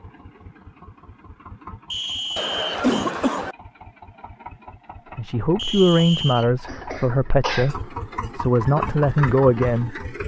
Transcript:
And she hoped to arrange matters for her Petya so as not to let him go again.